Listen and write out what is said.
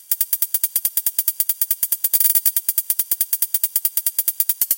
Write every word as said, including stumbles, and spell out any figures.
(no speech)